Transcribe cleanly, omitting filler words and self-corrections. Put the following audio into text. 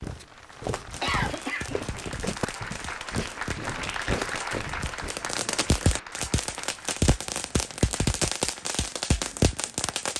(no speech)